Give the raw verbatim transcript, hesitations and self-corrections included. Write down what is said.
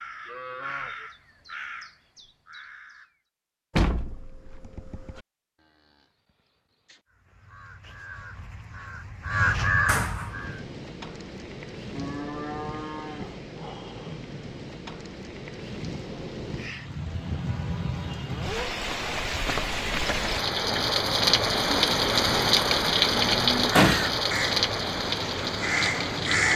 (no speech)